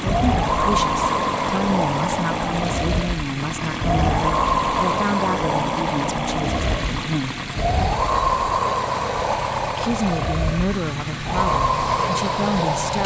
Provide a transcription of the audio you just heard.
Lucius, telling me I must not come this evening and I must not come early, but I found out later evenings when she was expecting him. Accusing me of being the murderer of her father, and she groaned and stuttered